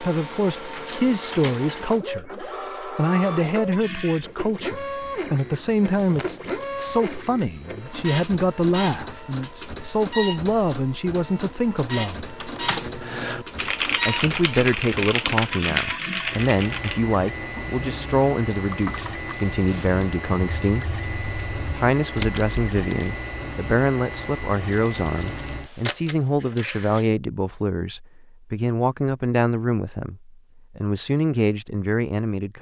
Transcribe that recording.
Because, of course, his story is culture, and I had to head her towards culture. And at the same time, it's so funny. She hadn't got the laugh, and it's so full of love, and she wasn't to think of love. I think we'd better take a little coffee now, and then, if you like, we'll just stroll into the Reduce, continued Baron de Koningstein. Highness was addressing Vivian. The Baron let slip our hero's arm, and seizing hold of the Chevalier de Beaufleurs, began walking up and down the room with him, and was soon engaged in very animated